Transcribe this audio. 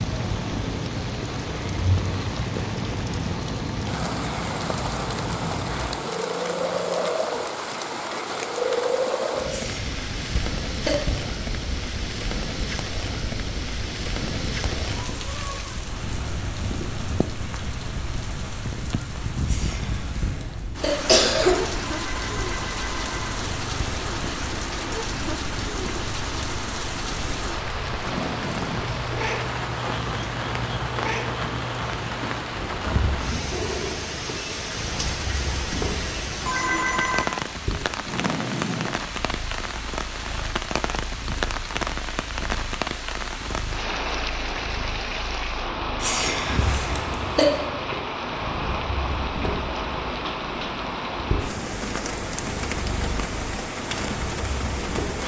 (no speech)